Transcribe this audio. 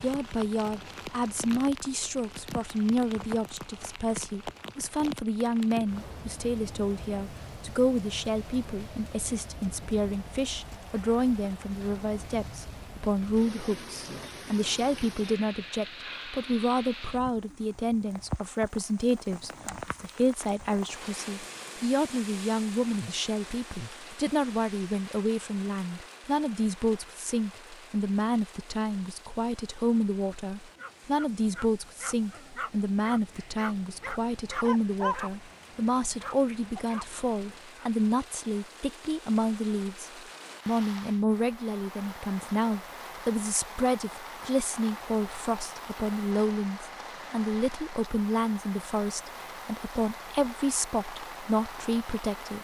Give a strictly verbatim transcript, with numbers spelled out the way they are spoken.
Yard by yard, Ab's mighty strokes brought him nearer the object of his pursuit. It was fun for the young men, whose tale is told here, to go with the Shell people and assist in spearing fish or drawing them from the river's depths upon rude hooks. And the Shell people did not object, but were rather proud of the attendance of representatives of the hillside aristocracy. The ordinary young woman of the Shell people did not worry when away from land. None of these boats would sink, and the man of the time was quite at home in the water. None of these boats would sink, and the man of the time was quite at home in the water. The mast had already begun to fall, and the nuts lay thickly among the leaves. Morning, and more regularly than it comes now, there was a spread of glistening hoar frost upon the lowlands, and the little open lands in the forest, and upon every spot not tree protected.